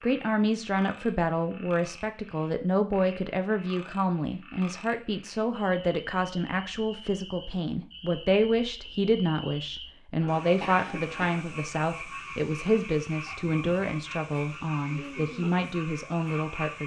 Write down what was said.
Great armies drawn up for battle were a spectacle that no boy could ever view calmly, and his heart beat so hard that it caused him actual physical pain. What they wished, he did not wish, and while they fought for the triumph of the South, it was his business to endure and struggle on, that he might do his own little part for